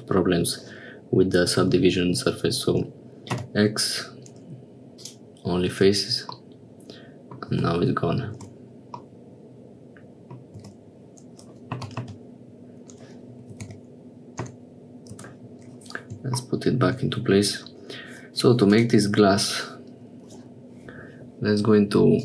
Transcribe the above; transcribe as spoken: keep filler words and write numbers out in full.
problems with the subdivision surface. So X only faces, and now it's gone. Let's put it back into place. So to make this glass, let's go into